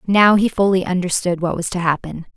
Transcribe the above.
Now he fully understood what was to happen.